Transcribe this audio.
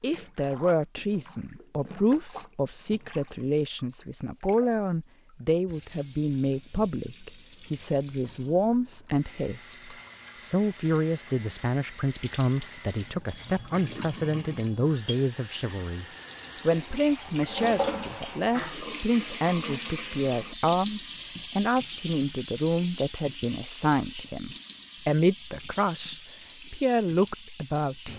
If there were treason or proofs of secret relations with Napoleon, they would have been made public, he said with warmth and haste. So furious did the Spanish prince become that he took a step unprecedented in those days of chivalry. When Prince Meshchersky had left, Prince Andrew took Pierre's arm and asked him into the room that had been assigned him. Amid the crush, Pierre looked about